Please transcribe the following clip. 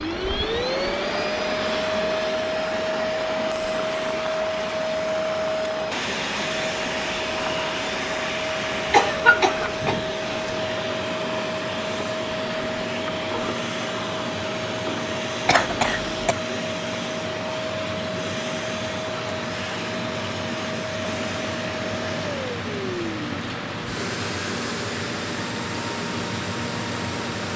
(no speech)